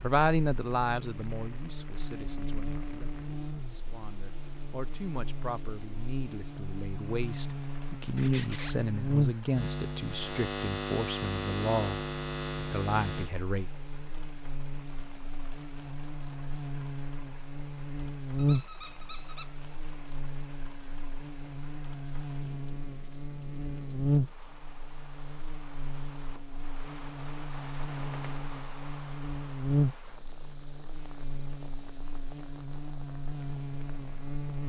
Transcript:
providing that the lives of the more useful citizens were not recklessly squandered, or too much property needlessly laid waste. The community sentiment was against a too strict enforcement of the law of the life he had raped.